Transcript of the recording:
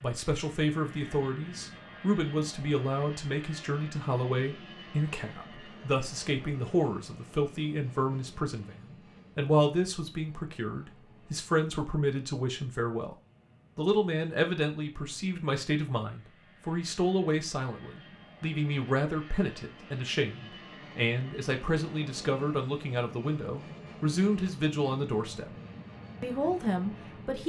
By special favor of the authorities, Reuben was to be allowed to make his journey to Holloway in a cab, thus escaping the horrors of the filthy and verminous prison van. And while this was being procured, his friends were permitted to wish him farewell. The little man evidently perceived my state of mind, for he stole away silently, leaving me rather penitent and ashamed, and, as I presently discovered on looking out of the window, resumed his vigil on the doorstep. Behold him, but he